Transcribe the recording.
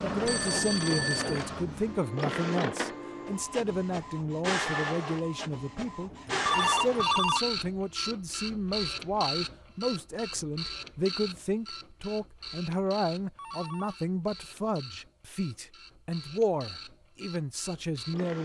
The Great Assembly of the State could think of nothing else. Instead of enacting laws for the regulation of the people, instead of consulting what should seem most wise, most excellent, they could think, talk, and harangue of nothing but fudge, feet, and war, even such as nearly